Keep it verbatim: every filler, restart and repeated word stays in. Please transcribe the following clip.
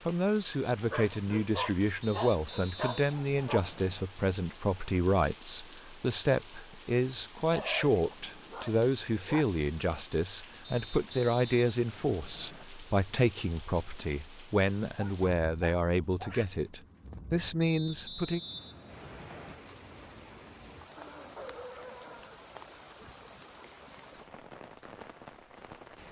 From those who advocate a new distribution of wealth and condemn the injustice of present property rights, the step is quite short to those who feel the injustice and put their ideas in force by taking property when and where they are able to get it. This means putting